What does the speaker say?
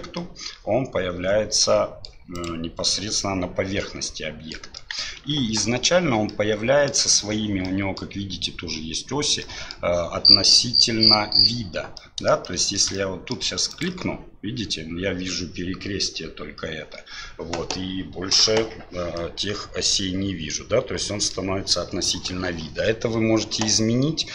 он появляется непосредственно на поверхности объекта. И изначально он появляется своими, у него, как видите, тоже есть оси относительно вида. Да? То есть если я вот тут сейчас кликну, видите, я вижу перекрестие только это. Вот, и больше тех осей не вижу. Да? То есть он становится относительно вида. Это вы можете изменить.